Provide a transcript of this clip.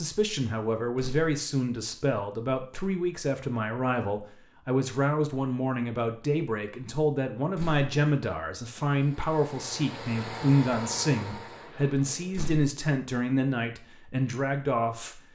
Suspicion, however, was very soon dispelled. About 3 weeks after my arrival, I was roused one morning about daybreak and told that one of my jemadars, a fine, powerful Sikh named Ungan Singh, had been seized in his tent during the night and dragged off